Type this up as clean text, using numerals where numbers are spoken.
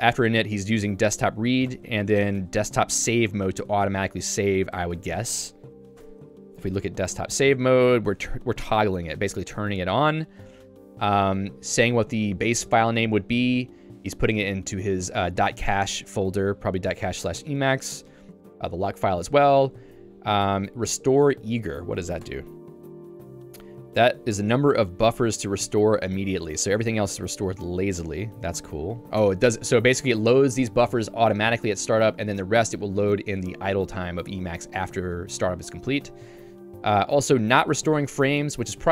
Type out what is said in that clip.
After init, he's using desktop read and then desktop save mode to automatically save, I would guess. If we look at desktop save mode, we're toggling it, basically turning it on, saying what the base file name would be. He's putting it into his .cache folder, probably .cache/emacs, the lock file as well. Restore eager, what does that do? That is the number of buffers to restore immediately. So everything else is restored lazily. That's cool. Oh, it does. So basically it loads these buffers automatically at startup, and then the rest it will load in the idle time of Emacs after startup is complete. Also not restoring frames, which is probably